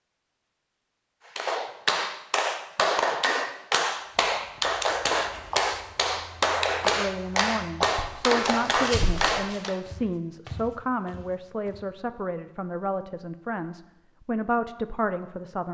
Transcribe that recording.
early in the morning, so as not to witness any of those scenes so common where slaves are separated from their relatives and friends when about departing for the southern